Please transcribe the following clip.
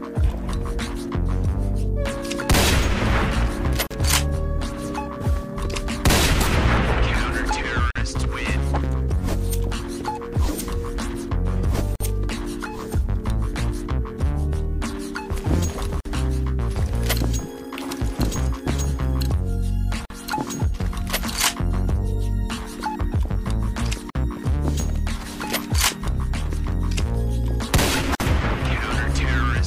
(no speech)